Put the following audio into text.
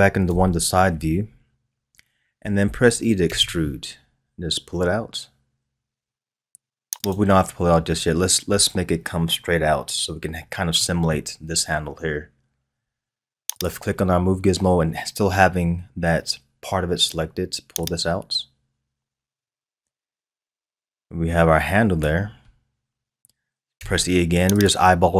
back into one to side view, and then press E to extrude. Just pull it out. Well, we don't have to pull it out just yet. Let's make it come straight out so we can kind of simulate this handle here. Left click on our move gizmo and still having that part of it selected to pull this out. We have our handle there. Press E again. We just eyeball